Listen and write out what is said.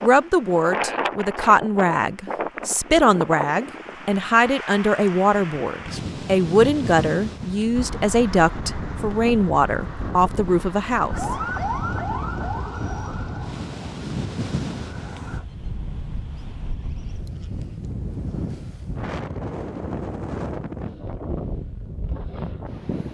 Rub the wart with a cotton rag. Spit on the rag and hide it under a water board, a wooden gutter used as a duct for rainwater off the roof of a house.